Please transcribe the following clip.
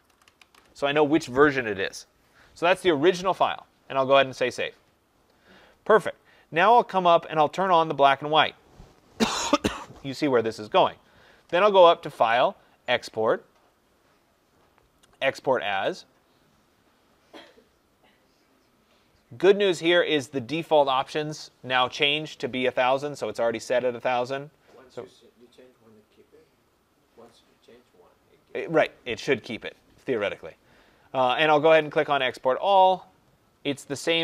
So I know which version it is. So that's the original file. And I'll go ahead and say save. Perfect. Now I'll come up and I'll turn on the black and white. You see where this is going. Then I'll go up to File, Export, Export As. Good news here is the default options now changed to be 1000, so it's already set at 1000. Once you change one, you keep it. Once you change one, right, it should keep it, theoretically. And I'll go ahead and click on Export All. It's the same